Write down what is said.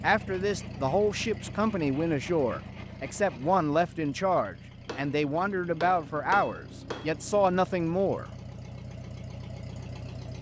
After this, the whole ship's company went ashore, except one left in charge, and they wandered about for hours, yet saw nothing more.